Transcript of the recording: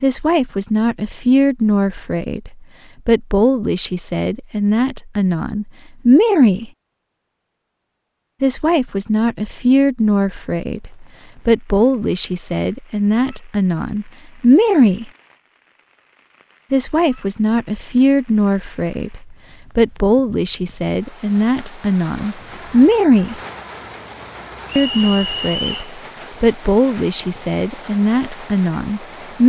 His wife was not afeard nor afraid, but boldly she said, and that anon, "Marry!" His wife was not afeard nor afraid, but boldly she said, and that anon, "Marry!" His wife was not afeard nor afraid, but boldly she said, and that anon, "Marry!" Nor afraid, but boldly she said, and that anon,